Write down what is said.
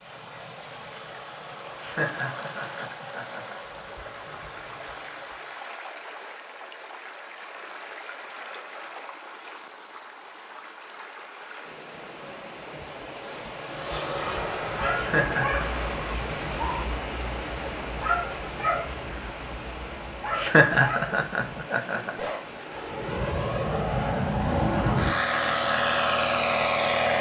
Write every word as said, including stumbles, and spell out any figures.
(no speech)